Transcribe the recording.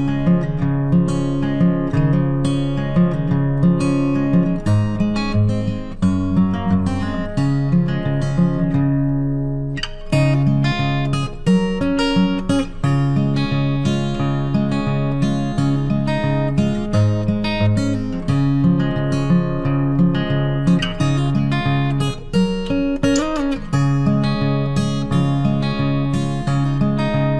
(no speech)